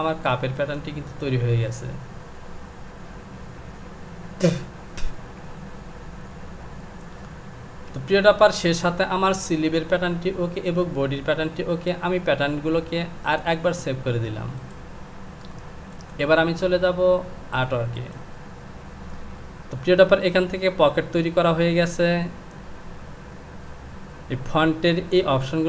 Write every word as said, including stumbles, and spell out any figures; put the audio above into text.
আমার কাপের প্যাটার্নটি কিন্তু তৈরি হয়ে গেছে। তো প্রিয় ড্রপার, সে সাথে আমার স্লিভের প্যাটার্নটি ওকে এবং বডির প্যাটার্নটি ওকে। আমি প্যাটার্নগুলোকে আর একবার সেভ করে দিলাম। এবার আমি চলে যাব আর্টওয়ার্কে। তো প্রিয় ড্রপার, এখান থেকে পকেট তৈরি করা হয়ে গেছে। এই ফন্টের এই অপশনগুলো